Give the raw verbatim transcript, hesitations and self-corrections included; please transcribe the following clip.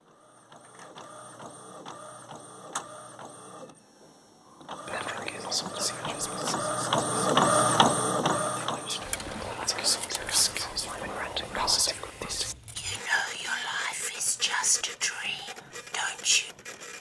You know your life is just a dream, don't you?